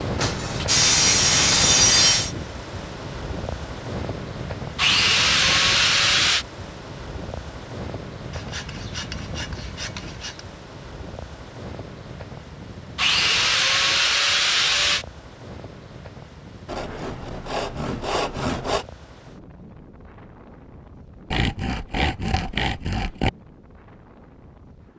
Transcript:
(no speech)